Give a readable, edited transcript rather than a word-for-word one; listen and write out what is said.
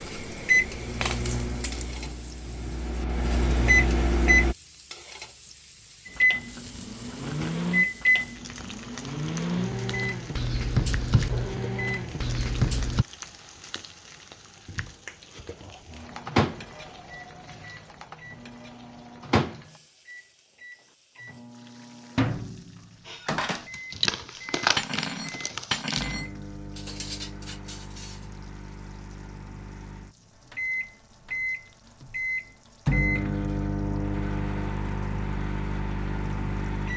(no speech)